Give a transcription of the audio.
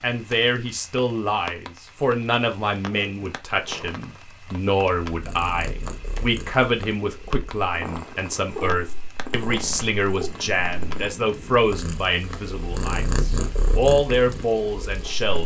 And there he still lies, for none of my men would touch him, nor would I. We covered him with quicklime and some earth. Every slinger was jammed, as though frozen by invisible ice. All their balls and shells